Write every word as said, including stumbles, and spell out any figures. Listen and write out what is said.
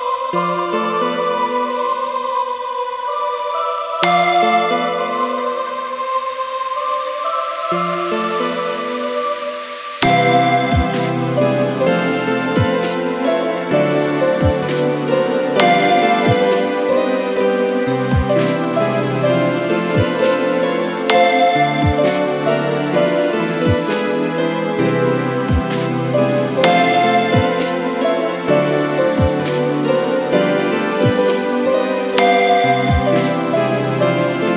(no speech)